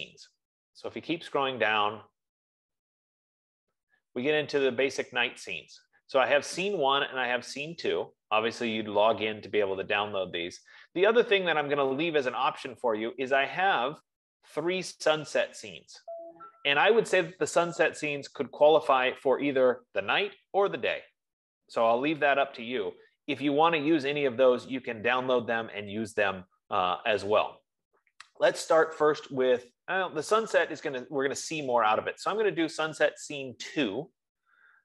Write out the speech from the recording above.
So if you keep scrolling down, we get into the basic night scenes. So I have scene 1 and I have scene 2. Obviously, you'd log in to be able to download these. The other thing that I'm going to leave as an option for you is I have 3 sunset scenes. And I would say that the sunset scenes could qualify for either the night or the day. So I'll leave that up to you. If you want to use any of those, you can download them and use them as well. Let's start first with the sunset. We're going to see more out of it. So I'm going to do sunset scene 2.